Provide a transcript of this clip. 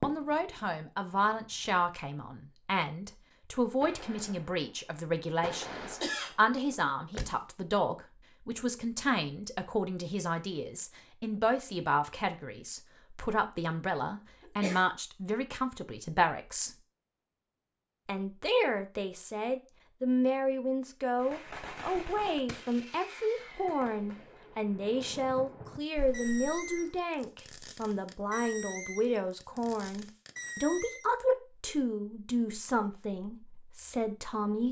On the road home, a violent shower came on, and, to avoid committing a breach of the regulations, under his arm he tucked the dog, which was contained, according to his ideas, in both the above categories, put up the umbrella, and marched very comfortably to barracks. And there, they said, the merry winds go, away from every horn, and they shall clear the mildew dank from the blind old widow's corn. "Don't the other two do something?" said Tommy.